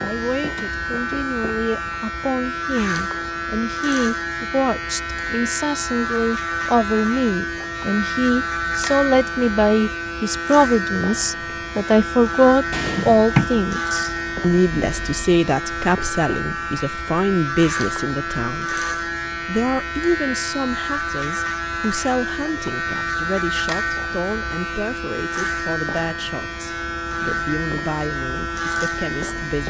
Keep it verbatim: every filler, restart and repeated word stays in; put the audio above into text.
I waited continually upon him, and he watched incessantly over me, and he so led me by his providence that I forgot all things. Needless to say that cap selling is a fine business in the town. There are even some hatters who sell hunting caps ready shot, torn and perforated for the bad shots. But the only buyer known is the chemist busy